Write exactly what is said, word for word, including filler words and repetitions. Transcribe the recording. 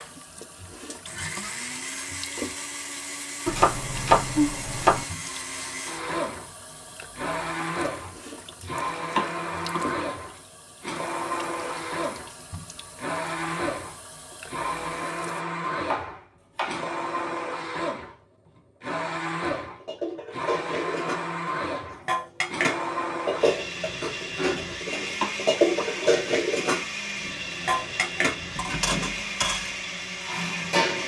(no speech)